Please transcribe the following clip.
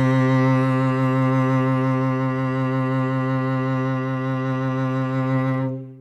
(no speech)